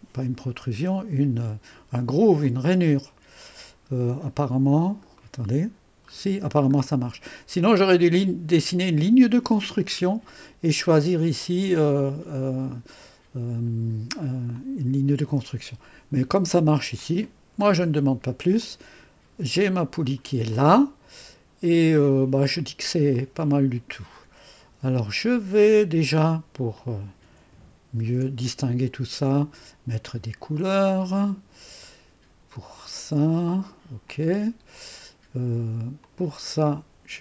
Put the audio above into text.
pas une protrusion, un groove, une rainure. Apparemment, attendez, si, apparemment ça marche. Sinon j'aurais dû dessiner une ligne de construction et choisir ici une ligne de construction. Mais comme ça marche ici, moi je ne demande pas plus. J'ai ma poulie qui est là, et je dis que c'est pas mal du tout. Alors je vais déjà, pour mieux distinguer tout ça, mettre des couleurs. Pour ça, ok. Pour ça, je